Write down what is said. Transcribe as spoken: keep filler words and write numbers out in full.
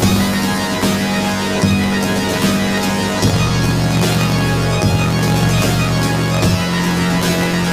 (no speech)